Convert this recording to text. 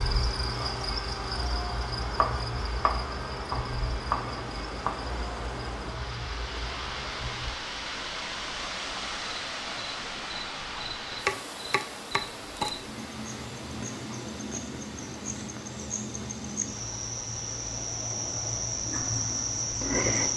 (no speech)